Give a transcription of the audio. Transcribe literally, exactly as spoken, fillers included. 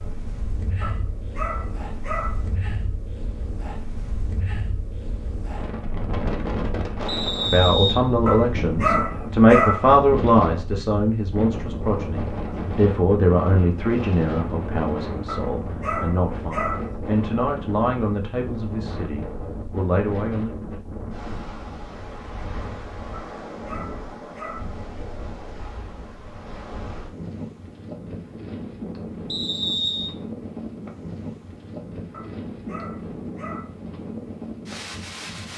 Our autumnal elections, to make the father of lies disown his monstrous progeny. Therefore there are only three genera of powers in the soul, and not five. And tonight, lying on the tables of this city, were laid away on the